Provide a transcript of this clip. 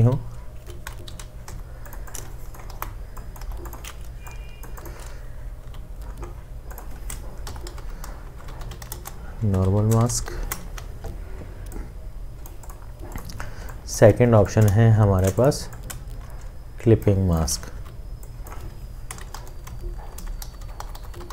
हूँ। Normal mask. Second option है हमारे पास क्लिपिंग मास्क।